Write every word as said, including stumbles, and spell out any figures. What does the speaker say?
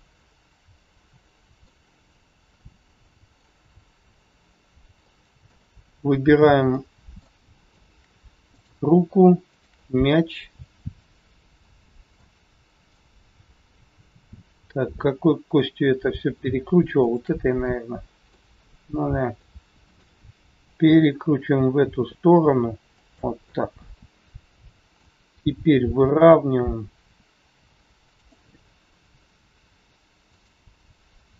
Выбираем руку, мяч. Так, какой костью это все перекручивал? Вот этой, наверное. Ну да. Перекручиваем в эту сторону. Вот так. Теперь выравниваем.